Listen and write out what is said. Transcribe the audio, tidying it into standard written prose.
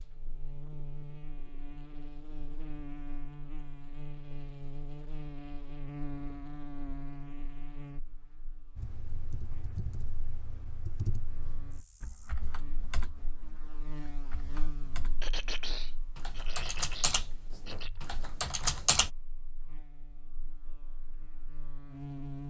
(no speech)